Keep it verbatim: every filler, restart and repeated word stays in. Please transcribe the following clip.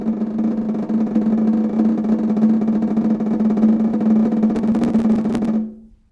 (no speech)